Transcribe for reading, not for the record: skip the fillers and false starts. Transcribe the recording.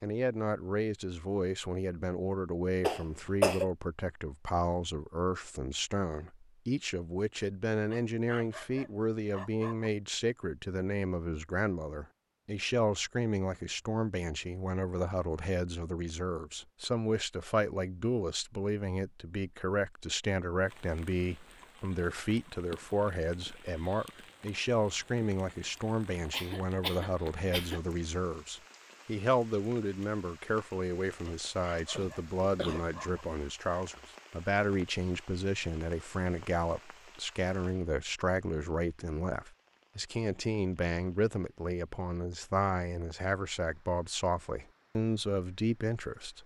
and he had not raised his voice when he had been ordered away from 3 little protective piles of earth and stone, each of which had been an engineering feat worthy of being made sacred to the name of his grandmother. A shell screaming like a storm banshee went over the huddled heads of the reserves. Some wished to fight like duelists, believing it to be correct to stand erect and be, from their feet to their foreheads, a mark. A shell screaming like a storm banshee went over the huddled heads of the reserves. He held the wounded member carefully away from his side so that the blood would not drip on his trousers. A battery changed position at a frantic gallop, scattering the stragglers right and left. His canteen banged rhythmically upon his thigh and his haversack bobbed softly. Of deep interest.